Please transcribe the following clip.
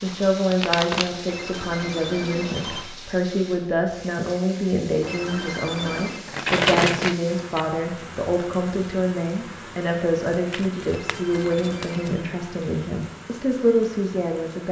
The chauvelin's eyes now fixed upon his every movement, Percy would thus not only be endangering his own life, but that of Susan's father, the old Comte de Tournay, and of those other fugitives who were waiting for him and trusting in him. Just as little Suzanne was